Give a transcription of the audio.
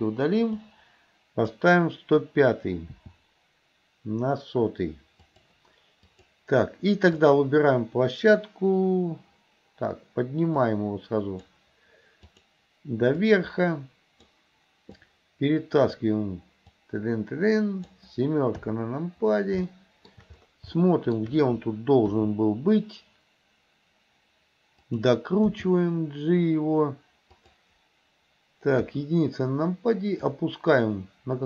удалим. Поставим 105 на 100. Так, и тогда убираем площадку. Так, поднимаем его сразу до верха. Перетаскиваем. Семерка на нампаде. Смотрим, где он тут должен был быть. Докручиваем G его. Так, единица на нампаде. Опускаем на